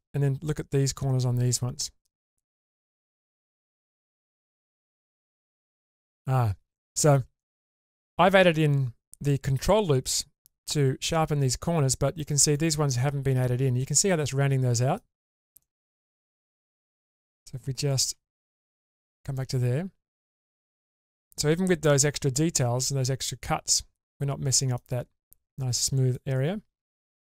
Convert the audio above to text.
and then look at these corners on these ones. So I've added in the control loops to sharpen these corners, but you can see these ones haven't been added in. You can see how that's rounding those out. So if we just come back to there. So even with those extra details and those extra cuts, we're not messing up that nice smooth area.